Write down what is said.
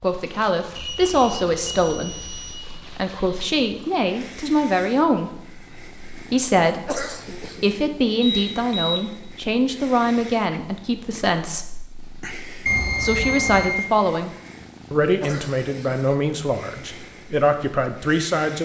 Quoth the Caliph, "This also is stolen." And quoth she, "Nay, 'tis my very own." He said, "If it be indeed thine own, change the rhyme again, and keep the sense." So she recited the following: Already intimated by no means large, it occupied 3 sides